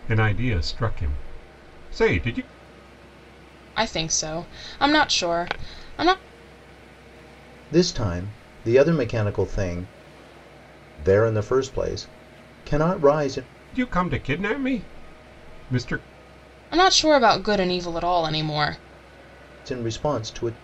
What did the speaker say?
An idea struck him. "Say, did you—" "I think so. I'm not sure. I'm not—" This time, the other mechanical thing, there in the first place, cannot rise and— "Did you come to kidnap me, Mr.—" "I'm not sure about good and evil at all anymore." In response to it.